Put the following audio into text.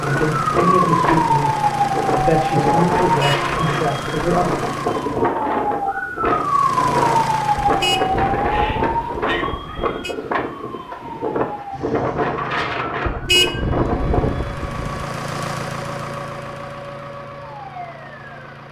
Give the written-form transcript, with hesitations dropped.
Because any of these people that she's unpossessed and trapped with her other.